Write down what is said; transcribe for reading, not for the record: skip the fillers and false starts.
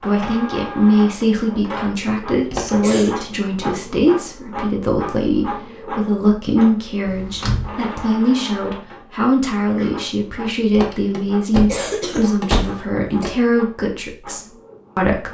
I think it may safely be contracted solely to join two estates, repeated the old lady, with a look of carriage that plainly showed how entirely she appreciated the amazing presumption of her interrogatrix.